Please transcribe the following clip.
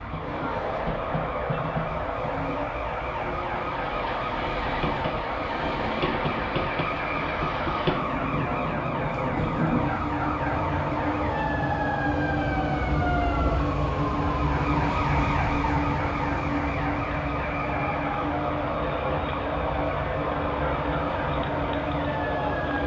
(no speech)